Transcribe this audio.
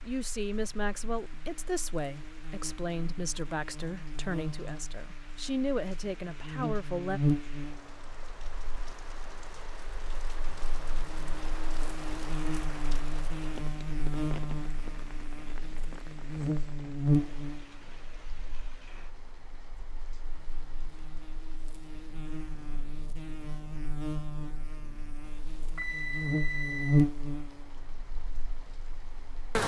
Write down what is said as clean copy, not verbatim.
You see, Miss Maxwell, it's this way, explained Mr. Baxter, turning to Esther. She knew it had taken a powerful lesson.